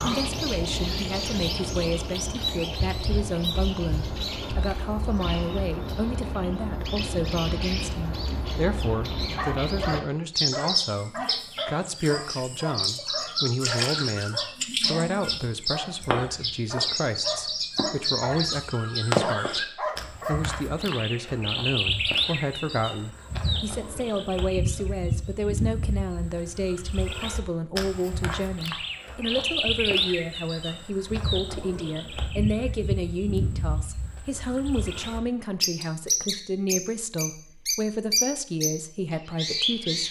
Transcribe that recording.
In desperation, he had to make his way as best he could back to his own bungalow, about half a mile away, only to find that also barred against him. Therefore, that others might understand also, God's Spirit called John, when he was an old man, to write out those precious words of Jesus Christ's, which were always echoing in his heart, and which the other writers had not known, or had forgotten. He set sail by way of Suez, but there was no canal in those days to make possible an all-water journey. In a little over a year, however, he was recalled to India, and there given a unique task. His home was a charming country house at Clifton near Bristol, where for the first years he had private tutors